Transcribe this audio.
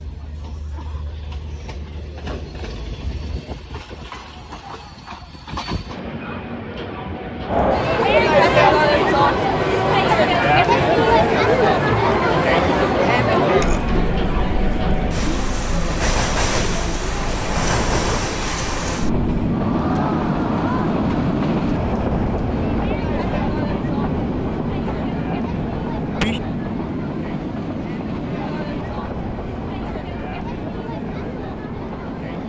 (no speech)